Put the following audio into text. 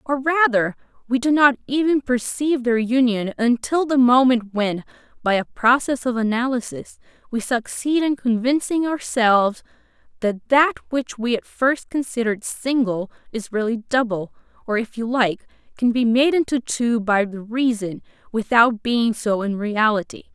Or rather, we do not even perceive their union until the moment when, by a process of analysis, we succeed in convincing ourselves that that which we at first considered single is really double, or if you like, can be made into two by the reason without being so in reality.